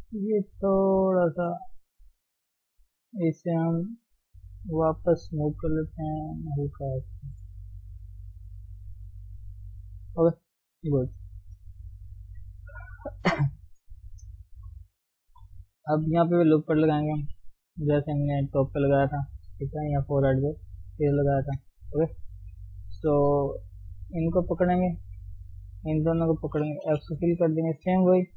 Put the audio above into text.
ये थोड़ा सा इसे हम वापस मूव कर लेते हैं हल्का। ओके, अब यहाँ पे लूप पर लगाएंगे हम, जैसे हमने टॉप पे लगाया था, ठीक है, या फोरवर्ड पे फिर लगाया था। ओके, तो इनको पकड़ेंगे, इन दोनों को पकड़ेंगे, एक्स फिल कर देंगे, सेम वही